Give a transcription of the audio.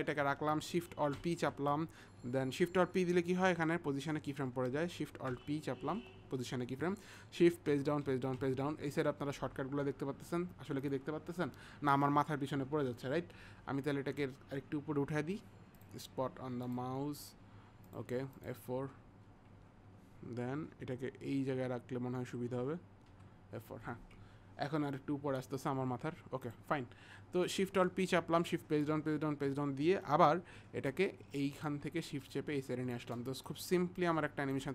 এটাকে রাখলাম, shift alt P চাপলাম, দেন shift alt P দিলে কি হয় এখানে পজিশনে কি ফ্রেম পড়ে যায়, শিফট অল্ট পি চাপলাম, পজিশনে কি ফ্রেম, শিফট পেজ ডাউন। এই সাইড আপনারা শর্টকাটগুলো দেখতে পাচ্ছেন, আসলে কি দেখতে পাচ্ছেন না আমার মাথার পিছনে পড়ে যাচ্ছে, রাইট? আমি তাহলে এটাকে আরেকটু উপরে উঠাই দিই, spot on the mouse, okay F4, দেন এটাকে এই জায়গায় রাখলে মনে হয় সুবিধা হবে, F4, হ্যাঁ এখন আর একটু উপরে আসতেছে আমার মাথার, ওকে ফাইন। তো shift alt P চাপলাম, shift page down দিয়ে আবার এটাকে এইখান থেকে শিফট চেপে এই সাইডে নিয়ে আসলাম। তো খুব সিম্পলি আমার একটা অ্যানিমেশন